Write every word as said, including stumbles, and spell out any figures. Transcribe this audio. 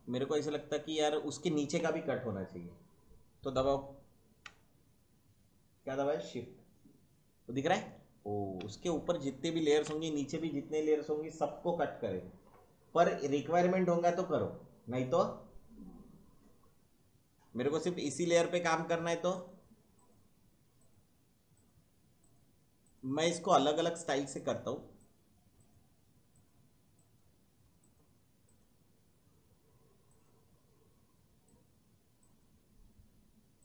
मेरे को ऐसा लगता है कि यार उसके नीचे का भी कट होना चाहिए, तो दबाओ, क्या दबाए, शिफ्ट, तो दिख रहा है। ओ उसके ऊपर जितने भी लेयर्स होंगे, नीचे भी जितने लेयर्स होंगे, सबको कट करें, पर रिक्वायरमेंट होगा तो करो, नहीं तो मेरे को सिर्फ इसी लेयर पे काम करना है तो मैं इसको अलग अलग स्टाइल से करता हूं।